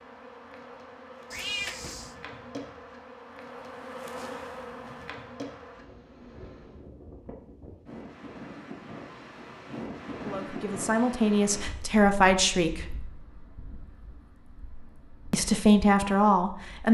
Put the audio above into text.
Give a simultaneous, terrified shriek. It's to faint after all. And